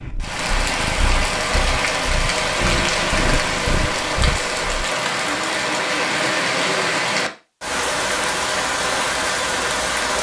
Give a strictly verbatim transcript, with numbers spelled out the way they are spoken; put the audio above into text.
(no speech)